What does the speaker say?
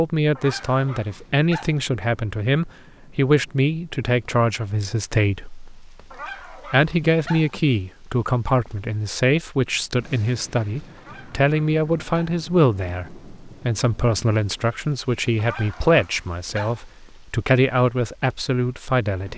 told me at this time that if anything should happen to him, he wished me to take charge of his estate. And he gave me a key to a compartment in the safe which stood in his study, telling me I would find his will there, and some personal instructions which he had me pledge myself to carry out with absolute fidelity.